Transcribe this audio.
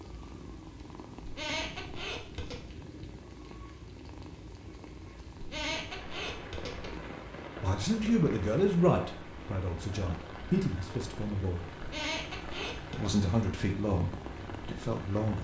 "Why doesn't Hubert, the girl is right," cried old Sir John, beating his fist upon the board. It wasn't 100 feet long, but it felt longer.